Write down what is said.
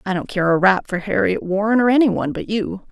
I don't care a rap for Harriet Warren or anyone but you.